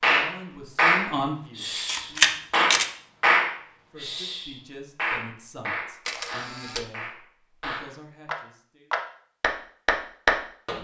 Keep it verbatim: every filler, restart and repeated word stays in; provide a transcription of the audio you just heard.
Alan was soon on view, for such beaches than its summits, ending the day, because our hatches stayed